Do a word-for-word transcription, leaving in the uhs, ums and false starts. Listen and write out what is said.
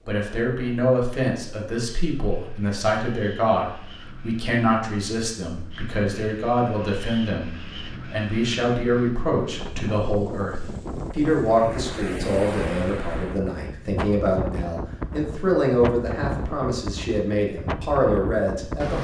But if there be no offense of this people in the sight of their God, we cannot resist them, because their God will defend them, and we shall be a reproach to the whole earth. Peter walked the streets all day and a part of the night, thinking about Nell and thrilling over the half promises she had made him. Parlor read at the